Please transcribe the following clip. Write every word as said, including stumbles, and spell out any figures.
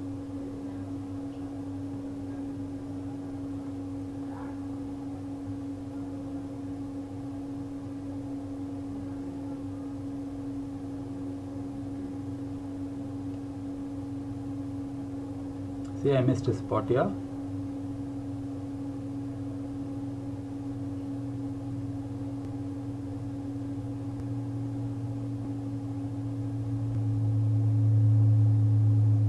See, I missed a spot here.